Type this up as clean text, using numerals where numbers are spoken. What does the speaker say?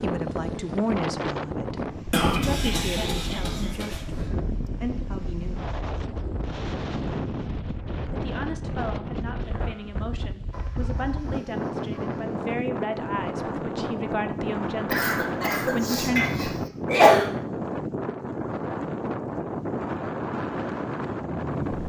He would have liked to warn Isabel of it. To appreciate his talent and truth, and how he knew. That the honest fellow had not been feigning emotion was abundantly demonstrated by the very red eyes with which he regarded the young gentleman when he turned.